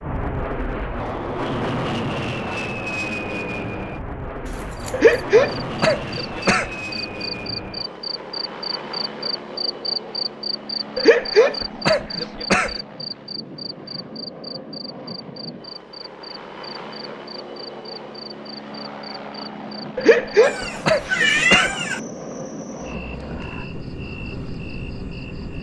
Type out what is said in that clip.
(no speech)